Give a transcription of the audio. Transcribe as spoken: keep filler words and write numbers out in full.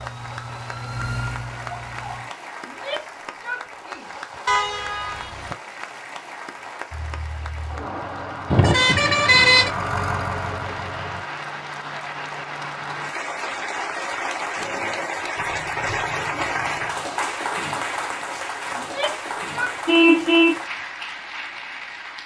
Beep, beep.